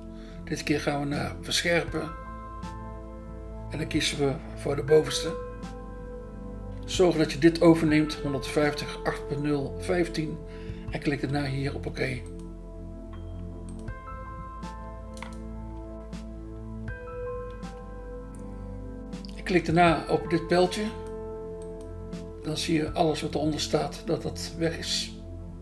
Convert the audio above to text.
Dit keer gaan we naar verscherpen. En dan kiezen we voor de bovenste. Zorg dat je dit overneemt, 150, 8.0, 15. En klik daarna hier op oké. Ik klik daarna op dit pijltje. Dan zie je alles wat eronder staat, dat dat weg is.